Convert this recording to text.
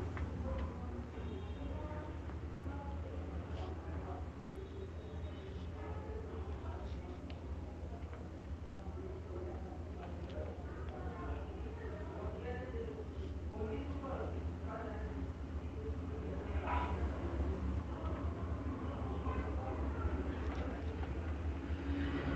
(no speech)